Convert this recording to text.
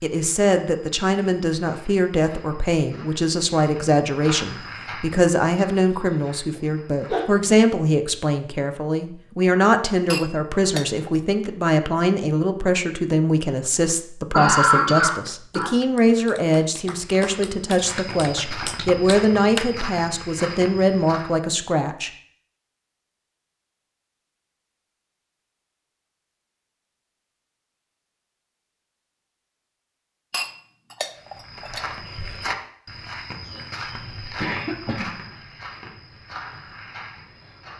It is said that the Chinaman does not fear death or pain, which is a slight exaggeration, because I have known criminals who feared both. For example, he explained carefully, we are not tender with our prisoners if we think that by applying a little pressure to them we can assist the process of justice. The keen razor edge seemed scarcely to touch the flesh, yet where the knife had passed was a thin red mark like a scratch.